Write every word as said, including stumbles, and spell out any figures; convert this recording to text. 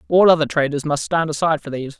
All other traders must stand aside for these.